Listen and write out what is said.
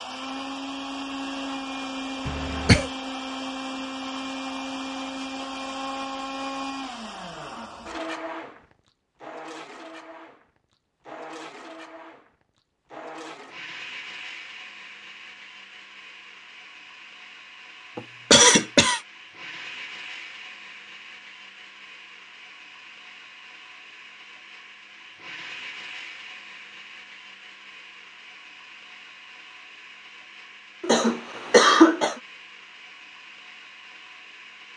(no speech)